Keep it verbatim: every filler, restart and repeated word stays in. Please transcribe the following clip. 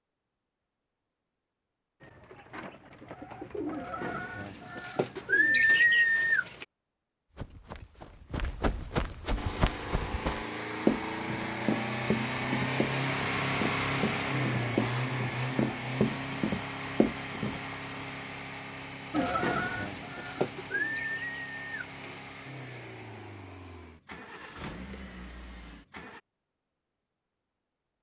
(no speech)